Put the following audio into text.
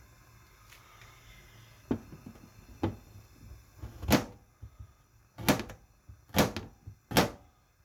(no speech)